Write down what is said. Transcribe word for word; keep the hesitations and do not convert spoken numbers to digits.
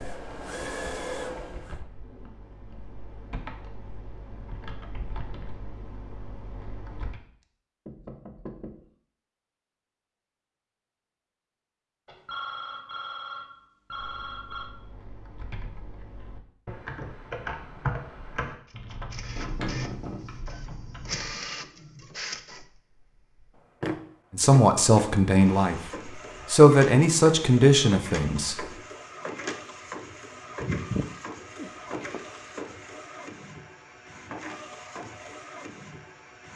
Somewhat self-contained life, so that any such condition of things